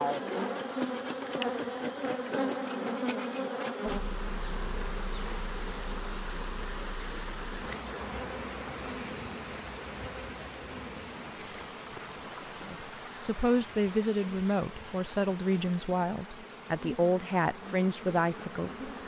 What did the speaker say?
Supposed they visited remote or settled regions wild. At the old hat fringed with icicles,